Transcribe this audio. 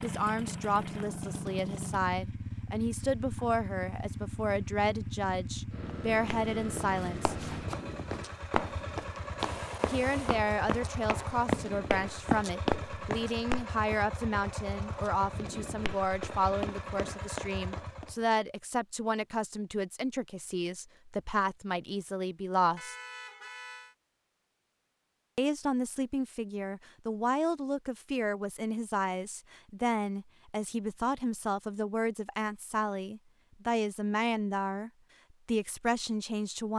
His arms dropped listlessly at his side, and he stood before her as before a dread judge, bareheaded and silent. Here and there, other trails crossed it or branched from it, leading higher up the mountain or off into some gorge following the course of the stream, so that, except to one accustomed to its intricacies, the path might easily be lost. Gazed on the sleeping figure, the wild look of fear was in his eyes. Then, as he bethought himself of the words of Aunt Sally, "Thy is a man thar," the expression changed to one